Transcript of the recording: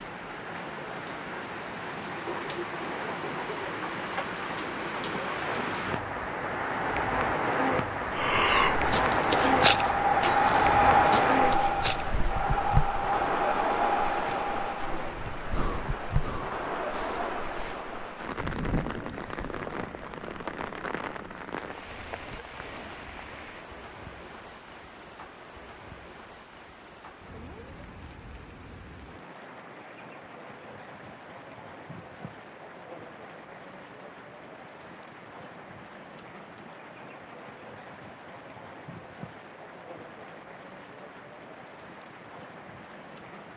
(no speech)